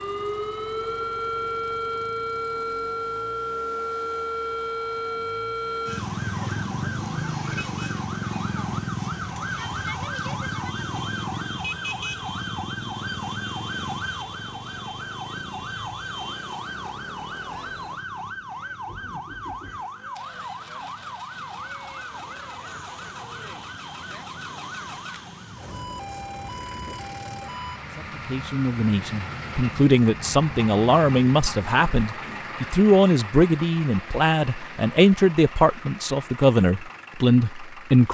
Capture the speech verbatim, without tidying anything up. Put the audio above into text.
Of the nation, concluding that something alarming must have happened, he threw on his brigandine and plaid and entered the apartments of the governor, Scotland, in